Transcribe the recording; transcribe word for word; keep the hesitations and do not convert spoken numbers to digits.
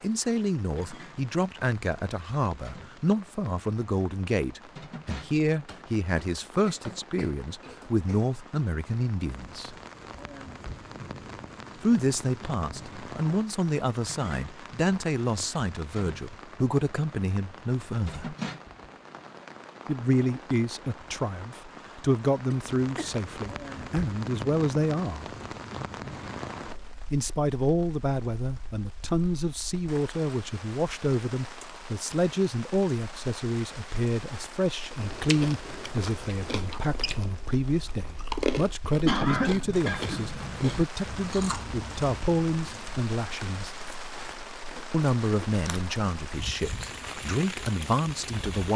In sailing north, he dropped anchor at a harbour not far from the Golden Gate, and here he had his first experience with North American Indians. Through this they passed, and once on the other side, Dante lost sight of Virgil, who could accompany him no further. It really is a triumph to have got them through safely, and as well as they are. In spite of all the bad weather and the tons of seawater which had washed over them, the sledges and all the accessories appeared as fresh and clean as if they had been packed on the previous day. Much credit is due to the officers who protected them with tarpaulins and lashings. A number of men in charge of his ship, Drake advanced into the